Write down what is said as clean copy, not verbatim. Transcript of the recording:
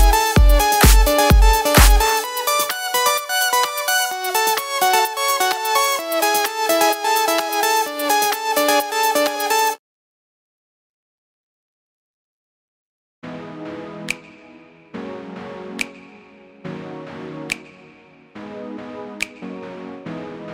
(no speech)